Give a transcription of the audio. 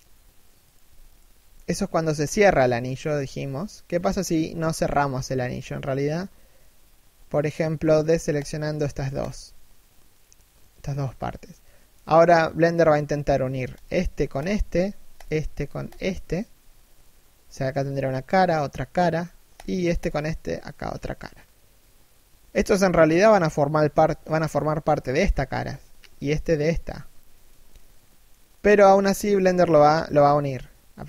Eso es cuando se cierra el anillo, dijimos. ¿Qué pasa si no cerramos el anillo en realidad? Por ejemplo, deseleccionando estas dos partes. Ahora Blender va a intentar unir este con este con este. O sea, acá tendrá una cara, otra cara. Y este con este, acá otra cara. Estos en realidad van a formar parte de esta cara. Y este de esta. Pero aún así Blender lo va a unir.